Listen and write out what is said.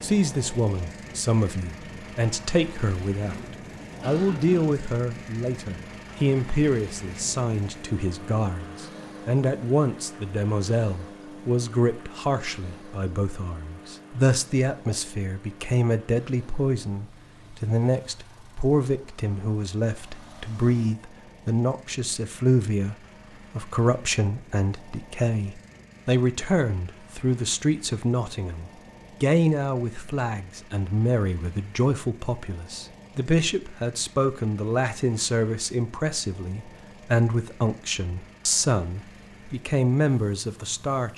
Seize this woman, some of you, and take her without. I will deal with her later. He imperiously signed to his guards, and at once the demoiselle was gripped harshly by both arms. Thus the atmosphere became a deadly poison to the next poor victim who was left to breathe the noxious effluvia of corruption and decay. They returned through the streets of Nottingham, gay now with flags and merry with a joyful populace. The bishop had spoken the Latin service impressively and with unction. Some became members of the Star